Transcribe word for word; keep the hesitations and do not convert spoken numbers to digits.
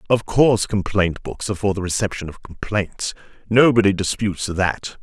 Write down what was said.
Of course complaint books are for the reception of complaints. Nobody disputes that.